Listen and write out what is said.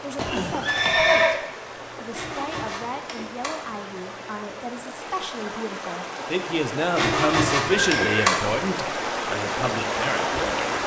There's a piece of plate with a spray of red and yellow ivy on it that is especially beautiful. I think he has now become sufficiently important as a public character.